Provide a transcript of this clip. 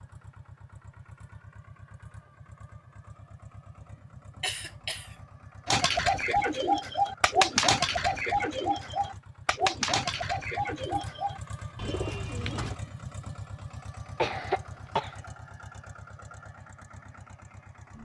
(no speech)